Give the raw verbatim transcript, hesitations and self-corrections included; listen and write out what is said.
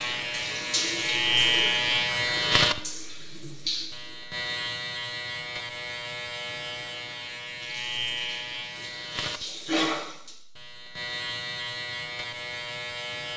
(no speech)